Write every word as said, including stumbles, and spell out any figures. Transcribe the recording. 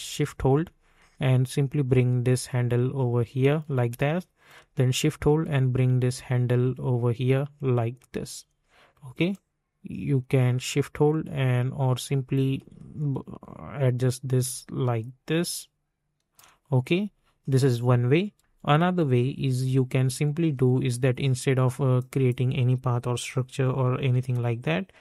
shift hold and simply bring this handle over here like that. Then shift hold and bring this handle over here like this. Okay, you can shift hold and or simply adjust this like this. Okay, this is one way. Another way is you can simply do is that instead of uh, creating any path or structure or anything like that,